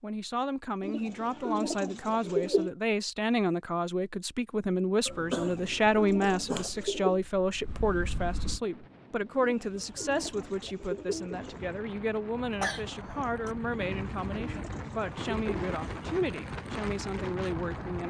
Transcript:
When he saw them coming, he dropped alongside the causeway so that they, standing on the causeway, could speak with him in whispers under the shadowy mass of the 6 Jolly Fellowship porters fast asleep. But according to the success with which you put this and that together, you get a woman and a fish apart or a mermaid in combination. But show me a good opportunity. Show me something really worth being